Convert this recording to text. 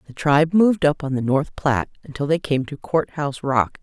The tribe moved up on the North Platte until they came to Courthouse Rock